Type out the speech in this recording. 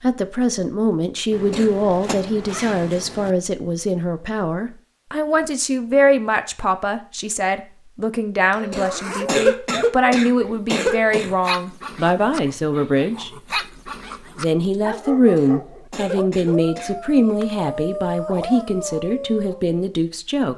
At the present moment she would do all that he desired as far as it was in her power. "I wanted to very much, Papa," she said, looking down and blushing deeply, "but I knew it would be very wrong." "Bye-bye, Silverbridge." Then he left the room, having been made supremely happy by what he considered to have been the Duke's joke.